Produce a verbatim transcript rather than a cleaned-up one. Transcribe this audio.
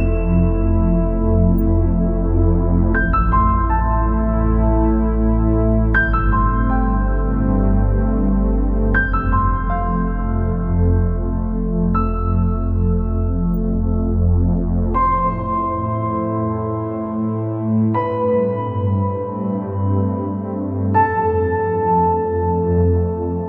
(no speech)